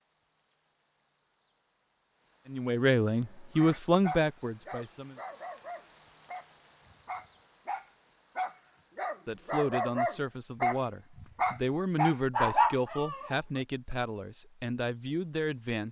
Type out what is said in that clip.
Anyway railing, he was flung backwards by some that floated on the surface of the water. They were maneuvered by skillful, half-naked paddlers, and I viewed their advance